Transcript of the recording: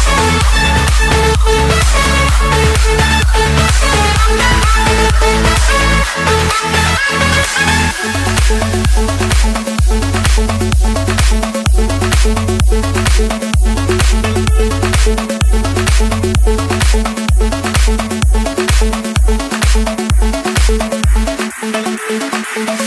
(no speech)